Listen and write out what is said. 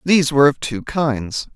These were of two kinds.